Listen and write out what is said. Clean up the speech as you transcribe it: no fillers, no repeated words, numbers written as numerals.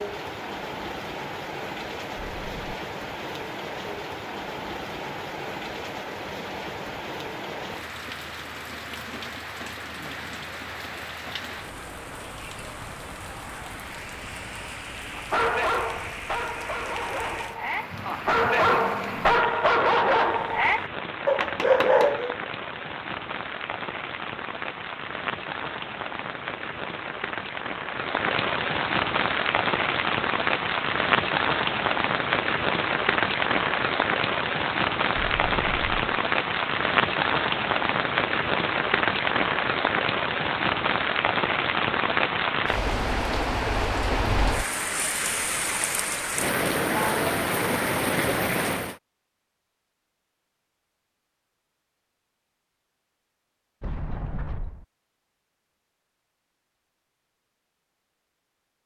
(no speech)